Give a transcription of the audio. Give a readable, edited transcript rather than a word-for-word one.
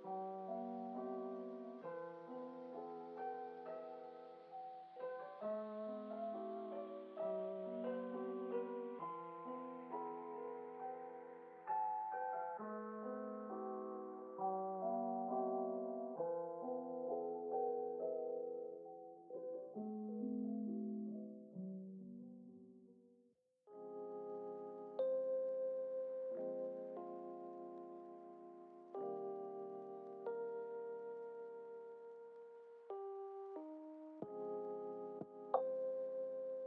(no speech)